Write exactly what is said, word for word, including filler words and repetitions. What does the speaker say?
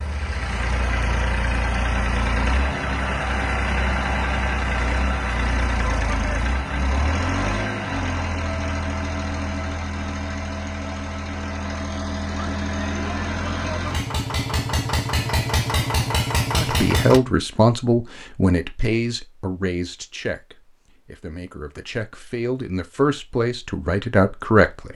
Held responsible when it pays a raised check if the maker of the check failed in the first place to write it out correctly.